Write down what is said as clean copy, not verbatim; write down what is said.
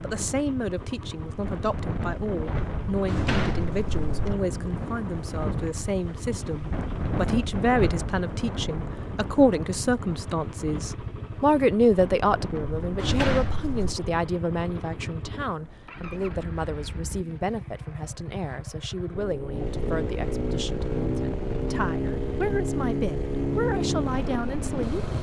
But the same mode of teaching was not adopted by all non-included individuals always confined themselves to the same system, but each varied his plan of teaching according to circumstances. Margaret knew that they ought to be removing, but she had a repugnance to the idea of a manufacturing town, and believed that her mother was receiving benefit from Heston Air, so she would willingly have deferred the expedition to Milton. Tired. Where is my bed? Where I shall lie down and sleep?